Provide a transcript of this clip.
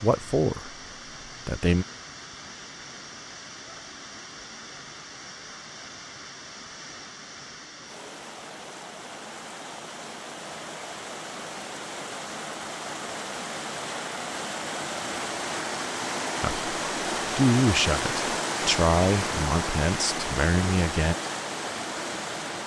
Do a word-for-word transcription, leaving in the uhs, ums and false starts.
What for? That they... Do you shut it? Try, Mark Pence, to marry me again?